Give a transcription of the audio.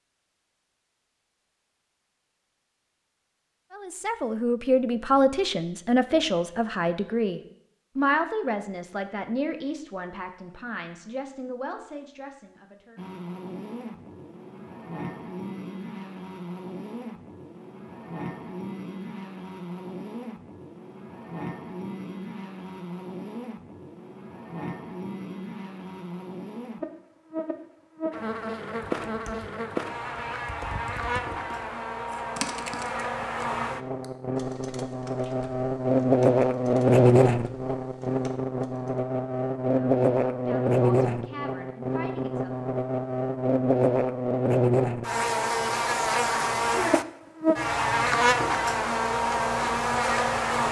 As well as several who appear to be politicians and officials of high degree. Mildly resinous like that Near East one packed in pine, suggesting the well-saged dressing of a turtle.